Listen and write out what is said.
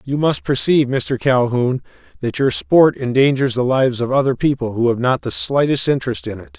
You must perceive, Mr. Calhoun, that your sport endangers the lives of other people who have not the slightest interest in it.